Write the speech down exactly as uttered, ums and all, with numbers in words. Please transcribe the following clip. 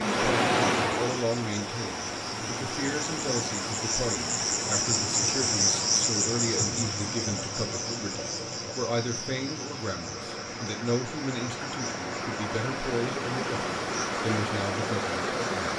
all along maintained that the fears and jealousies of the party, after the securities so early and easily given to public liberty, were either feigned or groundless, and that no human institution could be better poised and effective than was now the government of England.